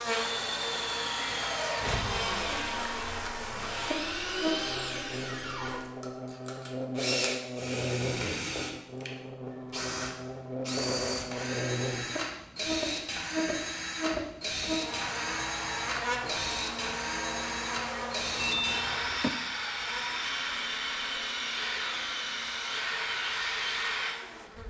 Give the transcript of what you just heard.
(no speech)